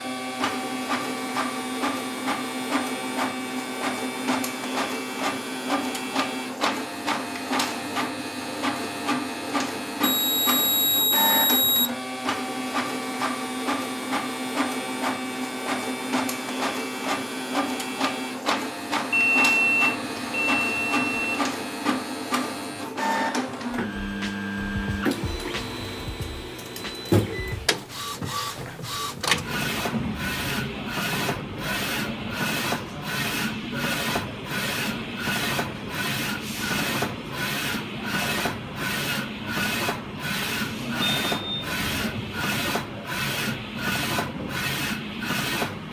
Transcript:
(no speech)